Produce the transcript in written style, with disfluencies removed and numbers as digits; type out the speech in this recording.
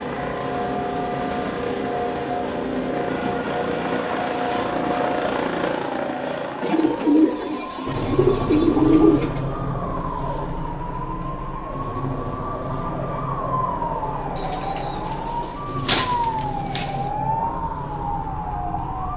(no speech)